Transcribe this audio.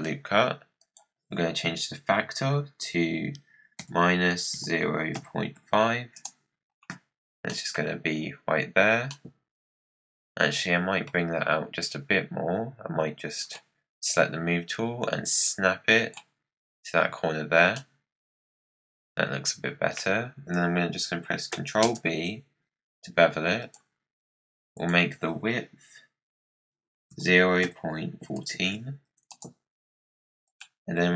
loop cut. I'm going to change the factor to minus 0.5. It's just going to be right there. Actually, I might bring that out just a bit more. I might just select the move tool and snap it to that corner there. That looks a bit better. And then I'm just going to press Ctrl B to bevel it. We'll make the width 0.14. And then